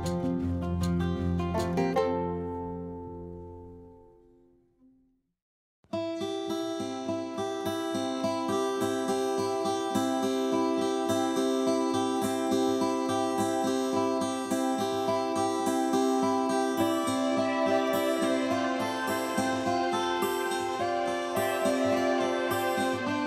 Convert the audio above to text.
(no speech)